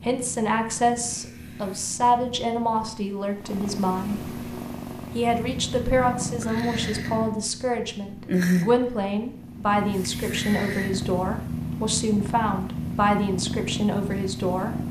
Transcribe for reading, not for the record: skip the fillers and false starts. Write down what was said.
Hence an access of savage animosity lurked in his mind. He had reached the paroxysm which is called discouragement. Gwynplaine, by the inscription over his door, was soon found. By the inscription over his door